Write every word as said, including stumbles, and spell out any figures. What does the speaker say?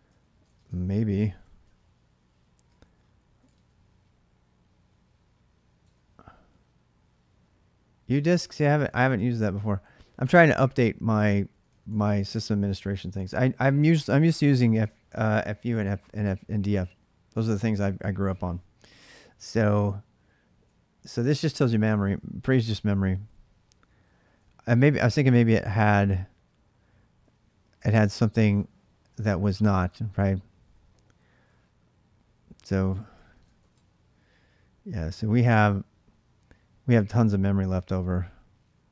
Maybe. U-Disk? See, I haven't, I haven't used that before. I'm trying to update my my system administration things. I, I'm used I'm used to using F, uh, F U and F and F and D F. Those are the things I, I grew up on. So, so this just tells you memory. Praise just memory. I maybe I was thinking maybe it had it had something that was not right. So, yeah. So we have we have tons of memory left over.